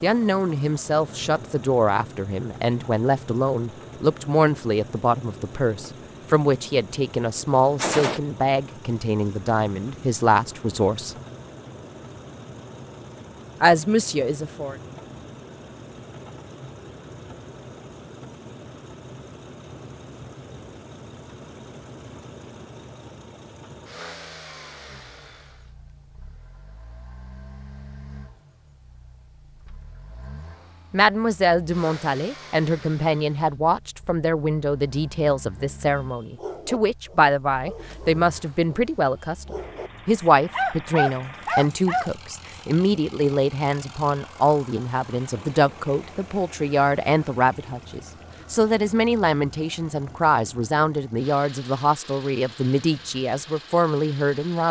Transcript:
The unknown himself shut the door after him, and when left alone, looked mournfully at the bottom of the purse, from which he had taken a small silken bag containing the diamond, his last resource. As Monsieur is a foreigner. Mademoiselle de Montalais and her companion had watched from their window the details of this ceremony, to which, by the by, they must have been pretty well accustomed. His wife, Petrino, and 2 cooks immediately laid hands upon all the inhabitants of the dovecote, the poultry yard, and the rabbit hutches, so that as many lamentations and cries resounded in the yards of the hostelry of the Medici as were formerly heard in Rome.